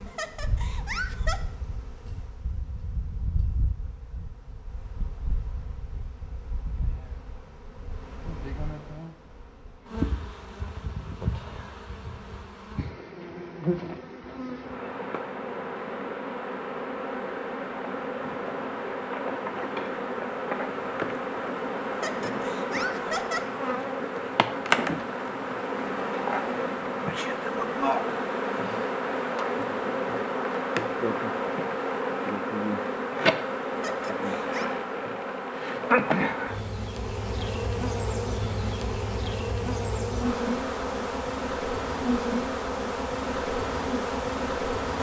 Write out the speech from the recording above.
Big on that phone.